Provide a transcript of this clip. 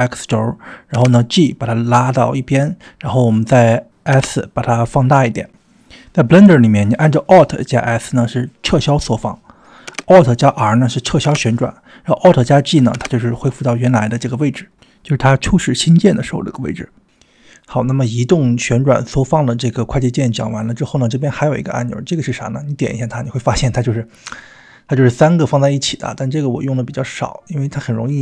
x 轴，然后呢 G 把它拉到一边，然后我们在 S 把它放大一点。在 Blender 里面，你按照 Alt 加 S 呢是撤销缩放 ，Alt 加 R 呢是撤销旋转，然后 Alt 加 G 呢它就是恢复到原来的这个位置，就是它初始新建的时候这个位置。好，那么移动、旋转、缩放的这个快捷键讲完了之后呢，这边还有一个按钮，这个是啥呢？你点一下它，你会发现它就是3个放在一起的，但这个我用的比较少，因为它很容易